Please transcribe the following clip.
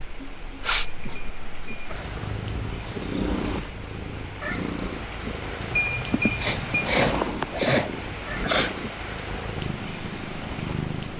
(no speech)